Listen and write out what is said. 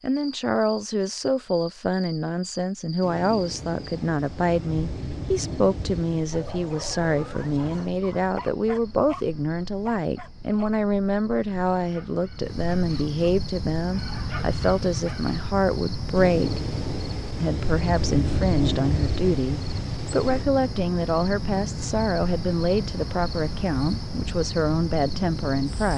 And then Charles, who is so full of fun and nonsense, and who I always thought could not abide me, he spoke to me as if he was sorry for me, and made it out that we were both ignorant alike. And when I remembered how I had looked at them and behaved to them, I felt as if my heart would break, had perhaps infringed on her duty. But recollecting that all her past sorrow had been laid to the proper account, which was her own bad temper and pride,